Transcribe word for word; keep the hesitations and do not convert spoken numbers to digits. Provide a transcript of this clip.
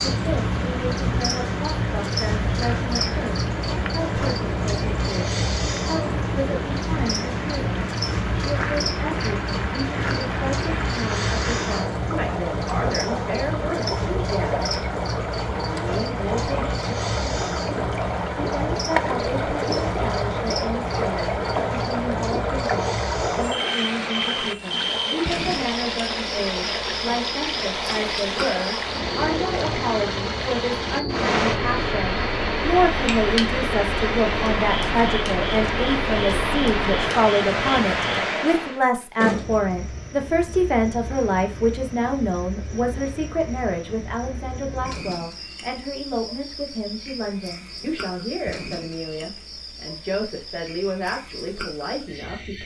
Licentious as they were, are no apology for this untimely passion, nor can they induce us to look on that tragical and infamous scene which followed upon it with less abhorrence. The first event of her life which is now known was her secret marriage with Alexander Blackwell, and her elopement with him to London. "You shall hear," said Amelia, and Joseph said Lee was actually polite enough to